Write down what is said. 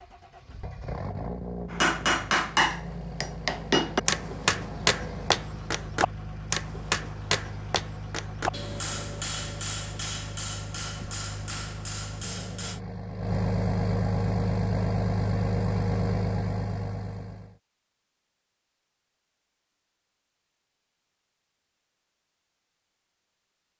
(no speech)